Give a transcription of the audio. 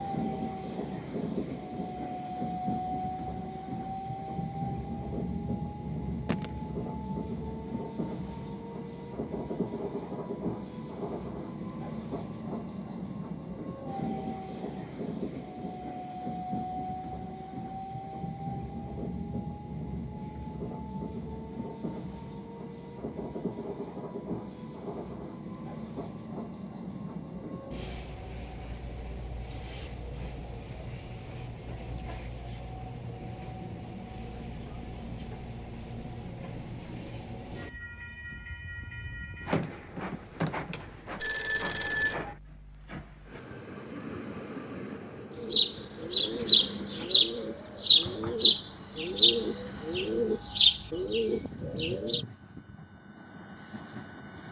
(no speech)